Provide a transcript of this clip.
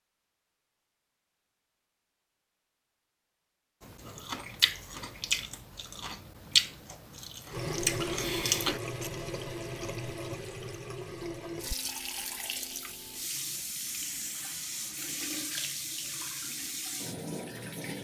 (no speech)